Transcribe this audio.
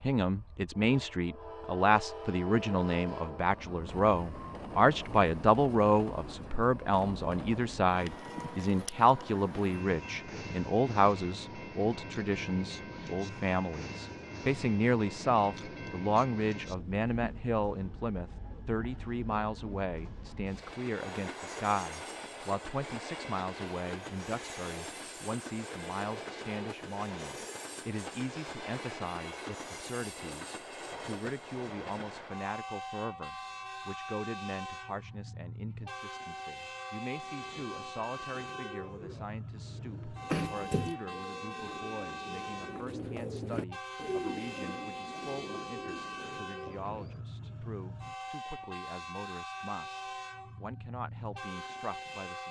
Hingham, its main street, alas for the original name of Bachelor's Row, arched by a double row of superb elms on either side, is incalculably rich in old houses, old traditions, old families. Facing nearly south, the long ridge of Manomet Hill in Plymouth, 33 miles away, stands clear against the sky, while 26 miles away in Duxbury, one sees the Miles Standish Monument. It is easy to emphasize its absurdities, to ridicule the almost fanatical fervor which goaded men to harshness and inconsistency. You may see, too, a solitary figure with a scientist's stoop, or a tutor with a group of boys making a first-hand study of a region which is full of interest to the geologist, through too quickly as motorists must. One cannot help being struck by the